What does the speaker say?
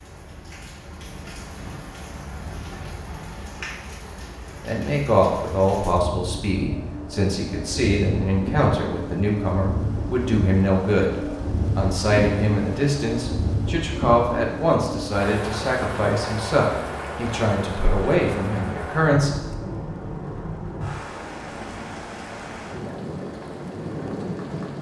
and make off with all possible speed, since he could see that an encounter with the newcomer would do him no good. On sighting him in the distance, Chichikov at once decided to sacrifice himself. He tried to put away from him the occurrence